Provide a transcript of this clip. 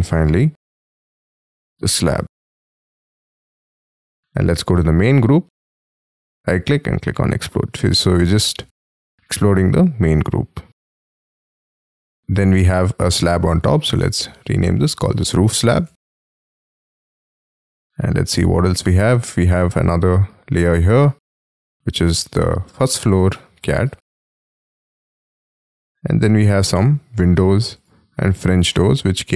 Finally, the slab. And let's go to the main group. Right click and click on explode. So we're just exploding the main group. Then we have a slab on top. So let's rename this, call this roof slab. And let's see what else we have. We have another layer here, which is the first floor CAD. And then we have some windows and French doors, which